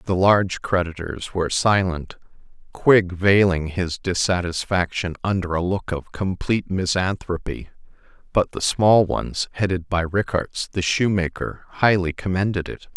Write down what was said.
The large creditors were silent, Quig veiling his dissatisfaction under a look of complete misanthropy. But the small ones, headed by Rickarts, the shoemaker, highly commended it.